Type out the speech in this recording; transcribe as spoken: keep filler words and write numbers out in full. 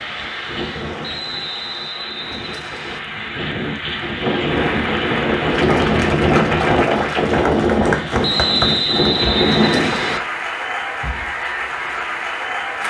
(no speech)